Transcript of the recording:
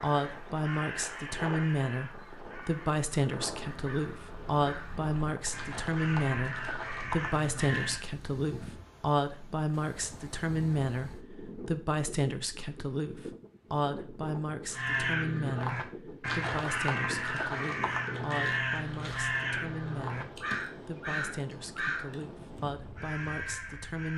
awed by Mark's determined manner. The bystanders kept aloof. Awed by Mark's determined manner. The bystanders kept aloof. Awed by Mark's determined manner. The bystanders kept aloof. Awed by Mark's determined manner. The bystanders kept aloof. Awed by Mark's determined manner. The bystanders kept aloof. Awed by Mark's determined